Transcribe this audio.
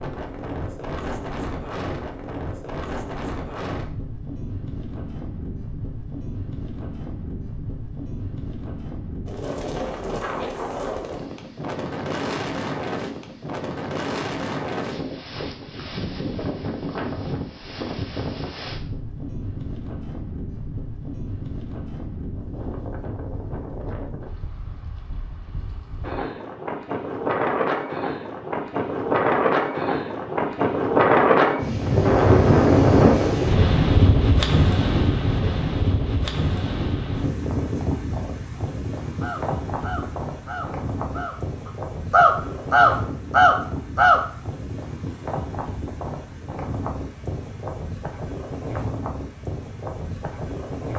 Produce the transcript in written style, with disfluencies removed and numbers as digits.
(no speech)